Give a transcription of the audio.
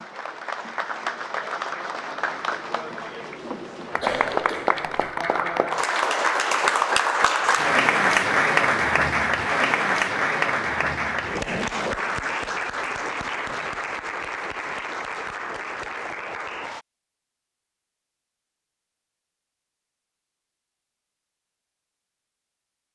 (no speech)